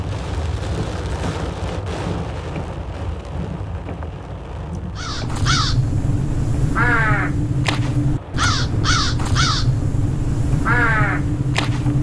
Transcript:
(no speech)